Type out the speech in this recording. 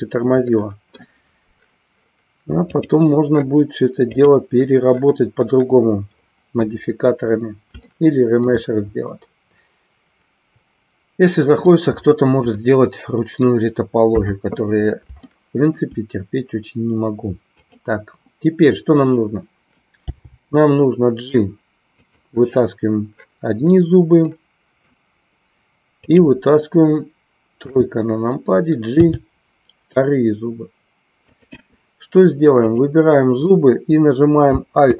притормозила. А потом можно будет все это дело переработать по-другому модификаторами или ремешер сделать. Если захочется, кто-то может сделать ручную ретопологию, которую я, в принципе, терпеть очень не могу. Так, теперь что нам нужно? Нам нужно G. Вытаскиваем одни зубы и вытаскиваем тройка на нампаде G вторые зубы. Что сделаем? Выбираем зубы и нажимаем Alt